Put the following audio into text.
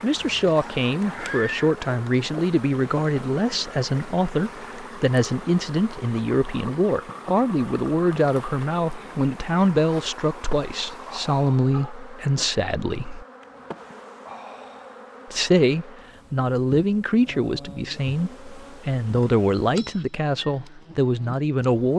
Mr. Shaw came, for a short time recently, to be regarded less as an author than as an incident in the European war. Hardly were the words out of her mouth when the town bell struck twice, solemnly and sadly. To say, not a living creature was to be seen, and though there were lights in the castle, there was not even a war